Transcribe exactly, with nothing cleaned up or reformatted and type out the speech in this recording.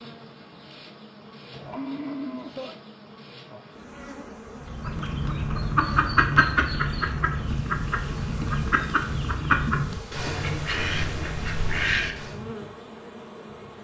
(no speech)